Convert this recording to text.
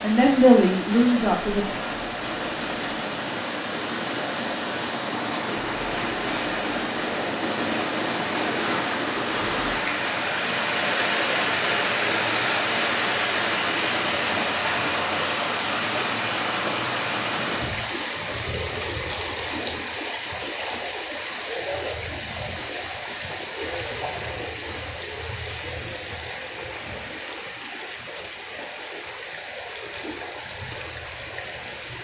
And then Lily loomed up with a